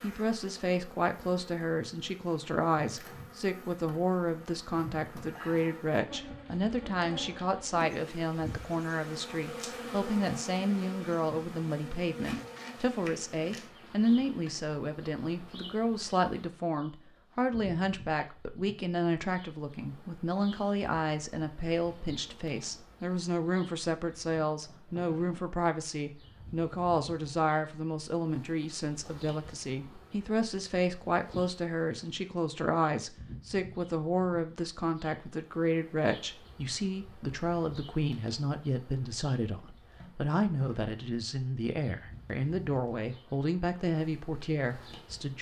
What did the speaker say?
He pressed his face quite close to hers, and she closed her eyes, sick with the horror of this contact with the degraded wretch. Another time she caught sight of him at the corner of the street, helping that same young girl over the muddy pavement. Chivalrous, eh? And innately so, evidently, for the girl was slightly deformed, hardly a hunchback, but weak and unattractive looking, with melancholy eyes and a pale, pinched face. There was no room for separate cells, no room for privacy, no cause or desire for the most elementary sense of delicacy. He thrust his face quite close to hers, and she closed her eyes, sick with the horror of this contact with the degraded wretch. You see, the trial of the Queen has not yet been decided on, but I know that it is in the air. In the doorway, holding back the heavy portiere, stood